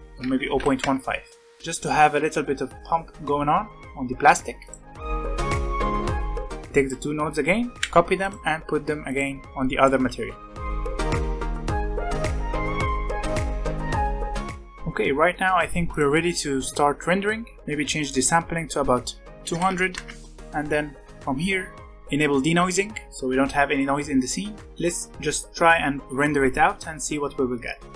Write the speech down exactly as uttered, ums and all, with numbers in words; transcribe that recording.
or maybe zero point one five, just to have a little bit of pump going on on the plastic. Take the two nodes again, copy them and put them again on the other material. Okay, right now I think we're ready to start rendering. Maybe change the sampling to about two hundred, and then from here enable denoising so we don't have any noise in the scene. Let's just try and render it out and see what we will get.